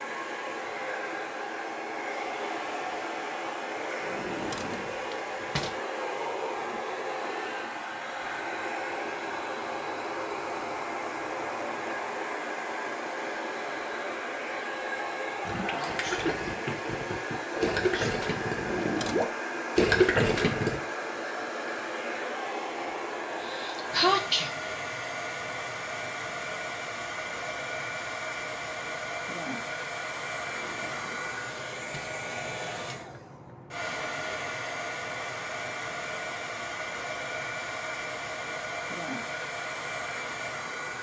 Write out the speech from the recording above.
Patrick.